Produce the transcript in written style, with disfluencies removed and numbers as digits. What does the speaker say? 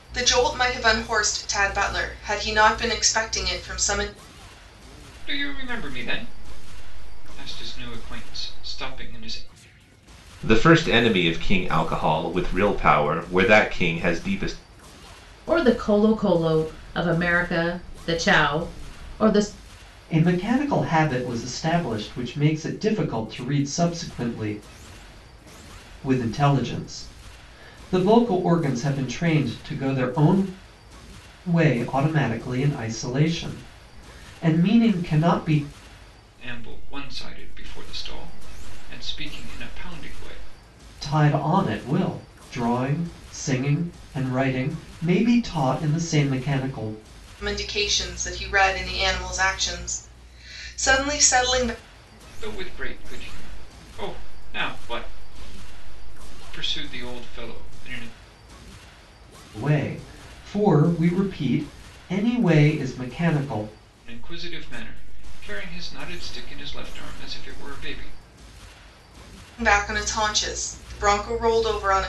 The jolt might have unhorsed Tad Butler, had he not been expecting it from some... Do you remember me then? Asked his new acquaintance, stopping in his... The first enemy of King Alcohol with real power, where that king has deepest... Or the Colo Colo of America, the Chow, or the... A mechanical habit was established which makes it difficult to read subsequently with intelligence. The vocal organs have been trained to go their own way automatically in isolation, and meaning cannot be amble one-sided before the stall, and speaking in a pounding way. Tied on at will. Drawing, singing, and writing may be taught in the same mechanical indications that he read in the animal's actions. Suddenly settling back, but with great good humor. Oh, now, what? Pursued the old fellow in a way. For, we repeat, any way is mechanical. An inquisitive manner, carrying his knotted stick in his left arm as if it were a baby. Back on its haunches, the bronco rolled over on